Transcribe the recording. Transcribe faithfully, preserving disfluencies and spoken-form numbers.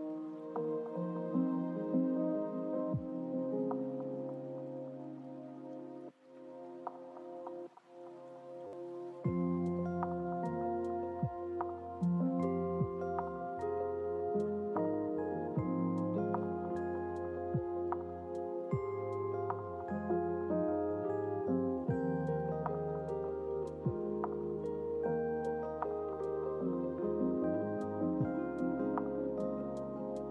(no speech)